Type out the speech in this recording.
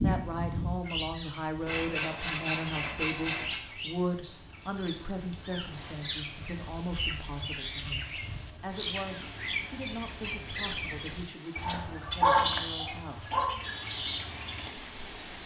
That ride home along the high road and up to the manor house stables would, under his present circumstances, have been almost impossible for him. As it was, he did not think it possible that he should return to his place in the Earl's house.